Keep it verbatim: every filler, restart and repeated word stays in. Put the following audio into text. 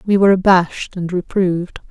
We were abashed and reproved.